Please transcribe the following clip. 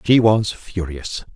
He was furious.